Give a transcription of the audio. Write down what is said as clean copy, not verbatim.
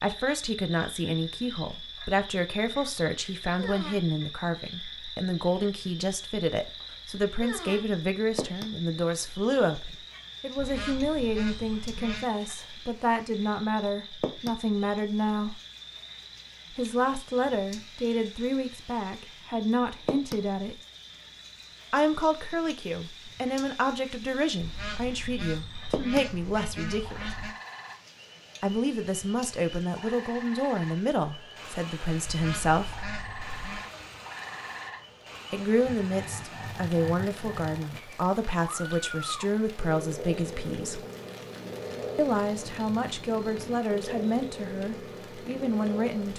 At first he could not see any keyhole, but after a careful search he found one hidden in the carving, and the golden key just fitted it. So the prince gave it a vigorous turn, and the doors flew open. It was a humiliating thing to confess, but that did not matter. Nothing mattered now. His last letter, dated 3 weeks back, had not hinted at it. I am called Curlicue, and am an object of derision. I entreat you to make me less ridiculous. I believe that this must open that little golden door in the middle, said the prince to himself. It grew in the midst of a wonderful garden, all the paths of which were strewn with pearls as big as peas. He realized how much Gilbert's letters had meant to her, even when written